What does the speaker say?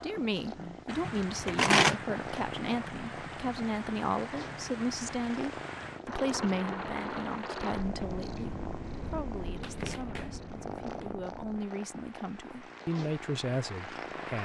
Dear me, you don't mean to say you've never heard of Captain Anthony. Captain Anthony Oliver, said Mrs. Danby. The place may have been unoccupied until lately. Probably it is the summer residence of people who have only recently come to it. In nitrous acid.